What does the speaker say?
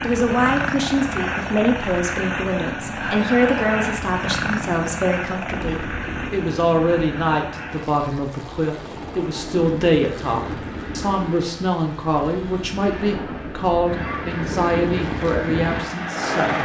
There was a wide, cushioned seat with many pillows beneath the windows, and here the girls established themselves very comfortably. It was already night at the bottom of the cliff. It was still day atop. Sombrous melancholy, which might be called anxiety for the absent sun,